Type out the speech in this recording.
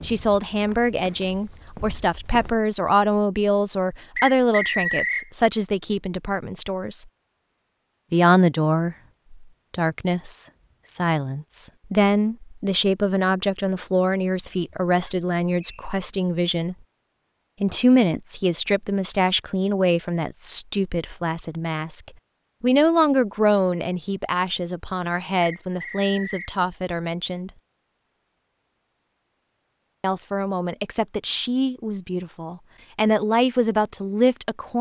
She sold Hamburg edging, or stuffed peppers, or automobiles, or other little trinkets, such as they keep in department stores. Beyond the door, darkness, silence. Then, the shape of an object on the floor near his feet arrested Lanyard's questing vision. In 2 minutes, he had stripped the mustache clean away from that stupid, flaccid mask. We no longer groan and heap ashes upon our heads when the flames of Tophet are mentioned. Else for a moment, except that she was beautiful, and that life was about to lift a corner